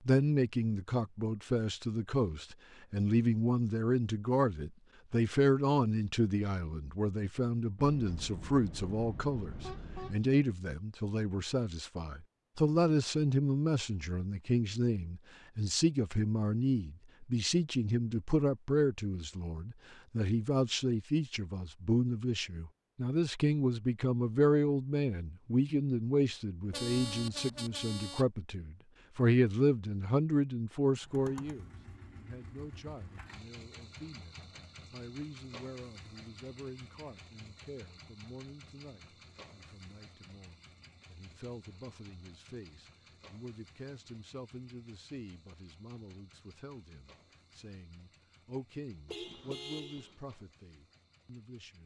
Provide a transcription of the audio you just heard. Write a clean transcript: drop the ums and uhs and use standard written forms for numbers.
Then, making the cockboat fast to the coast, and leaving one therein to guard it, they fared on into the island, where they found abundance of fruits of all colors, and ate of them till they were satisfied. So let us send him a messenger in the king's name, and seek of him our need, beseeching him to put up prayer to his Lord, that he vouchsafe each of us boon of issue. Now this king was become a very old man, weakened and wasted with age and sickness and decrepitude, for he had lived 180 years, and had no child, male or female, by reason whereof he was ever in cart and care from morning to night, and from night to morn. And he fell to buffeting his face, and would have cast himself into the sea, but his Mamelukes withheld him, saying, O king, what will this profit thee? Of issue.